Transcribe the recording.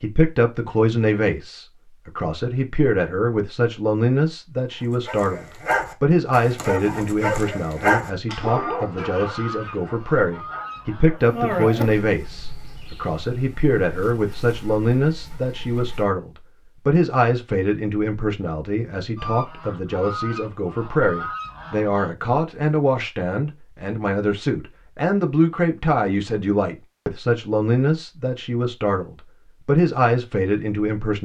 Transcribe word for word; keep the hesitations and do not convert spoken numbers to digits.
He picked up the cloisonné vase. Across it he peered at her with such loneliness that she was startled. But his eyes faded into impersonality as he talked of the jealousies of Gopher Prairie. He picked up the right. cloisonné vase. Across it he peered at her with such loneliness that she was startled. But his eyes faded into impersonality as he talked of the jealousies of Gopher Prairie. They are a cot and a washstand, and my other suit, and the blue crepe tie you said you liked, with such loneliness that she was startled. But his eyes faded into impersonality.